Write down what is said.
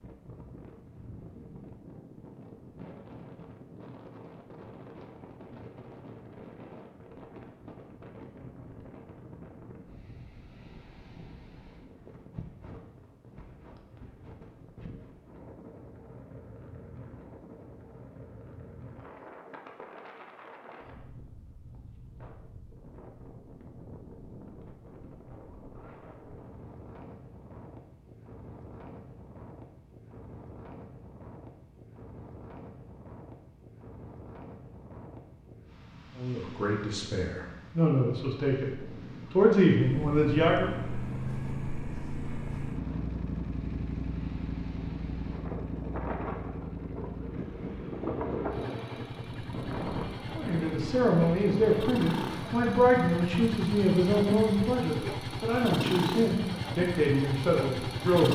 Great despair. No, this was taken towards evening when the geographer. The ceremony is there printed. My bridegroom chooses me of his own pleasure, but I don't choose him. Dictating instead of thrill.